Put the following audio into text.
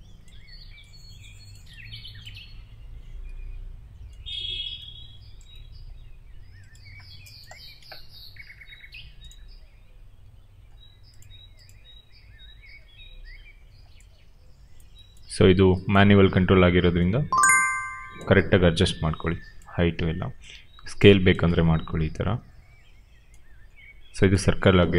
So ಇದು manual control ಆಗಿರೋದ್ರಿಂದ ಕರೆಕ್ಟಾಗಿ ಅಡ್ಜಸ್ಟ್ ಮಾಡ್ಕೊಳ್ಳಿ, ಹೈಟು ಎಲ್ಲ. ಸ್ಕೇಲ್ ಬೇಕಂದರೆ ಮಾಡ್ಕೊಳ್ಳಿ ಈ ಥರ. ಸೊ ಇದು ಸರ್ಕಲ್ ಆಗಿ